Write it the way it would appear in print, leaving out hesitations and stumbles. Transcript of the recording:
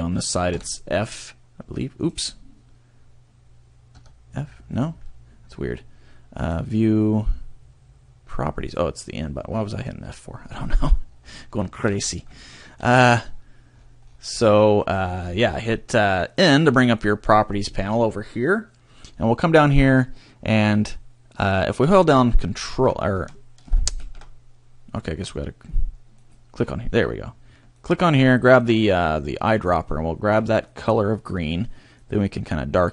On this side it's F, I believe. Oops. F? No? That's weird. View properties. Oh, it's the N button. Why was I hitting F for? I don't know. Going crazy. Yeah, hit N to bring up your properties panel over here. And we'll come down here, and if we hold down Control, or okay, I guess we got to click on here. There we go. Click on here, grab the eyedropper, and we'll grab that color of green. Then we can kind of darken